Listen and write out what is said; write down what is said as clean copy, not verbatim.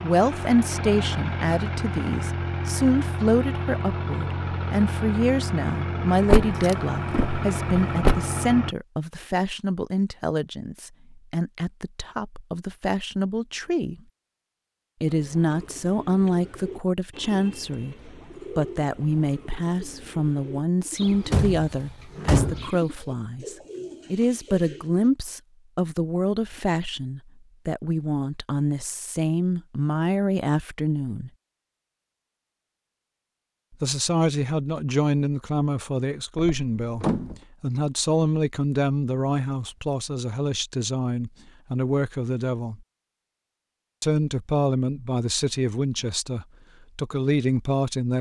Wealth and station added to these soon floated her upward, and for years now my Lady Dedlock has been at the center of the fashionable intelligence and at the top of the fashionable tree. It is not so unlike the Court of Chancery, but that we may pass from the one scene to the other as the crow flies. It is but a glimpse of the world of fashion that we want on this same miry afternoon. The Society had not joined in the clamour for the Exclusion Bill, and had solemnly condemned the Rye House plot as a hellish design and a work of the devil. Turned to Parliament by the city of Winchester, took a leading part in their